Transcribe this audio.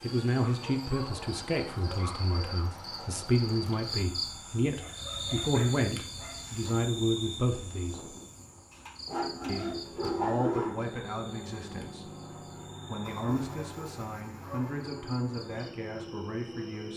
It was now his chief purpose to escape from Tolston Mountains, as speedily as might be, and yet, before he went, he desired a word with both of these. All but wipe it out of existence. When the armistice was signed, hundreds of tons of that gas were ready for use